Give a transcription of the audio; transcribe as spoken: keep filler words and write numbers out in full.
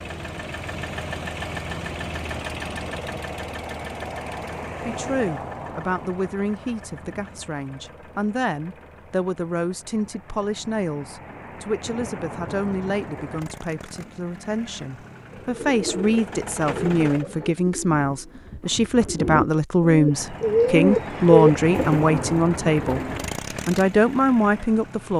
Be true about the withering heat of the gas range. And then there were the rose-tinted polished nails, to which Elizabeth had only lately begun to pay particular attention. Her face wreathed itself anew in forgiving smiles as she flitted about the little rooms, cooking, laundry and waiting on table. And I don't mind wiping up the floor